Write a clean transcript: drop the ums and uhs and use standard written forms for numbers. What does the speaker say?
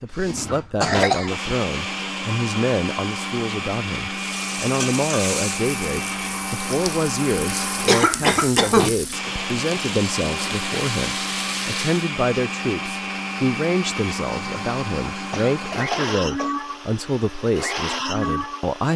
The prince slept that night on the throne, and his men on the stools about him. And on the morrow at daybreak, the 4 wazirs, or captains of the apes, presented themselves before him, attended by their troops, who ranged themselves about him, rank after rank, until the place was crowded.